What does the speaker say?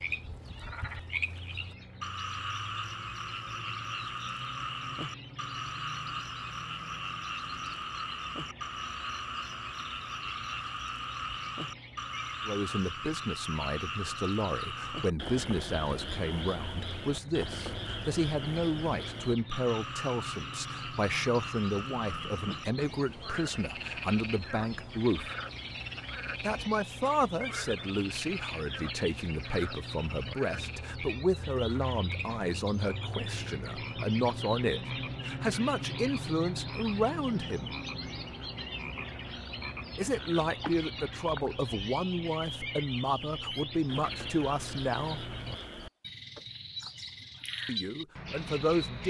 Rose in the business mind of Mr. Lorry, when business hours came round, was this, that he had no right to imperil Tellson's by sheltering the wife of an emigrant prisoner under the bank roof. "That my father," said Lucy, hurriedly taking the paper from her breast, but with her alarmed eyes on her questioner and not on it, "has much influence around him. Is it likely that the trouble of one wife and mother would be much to us now? To you and for those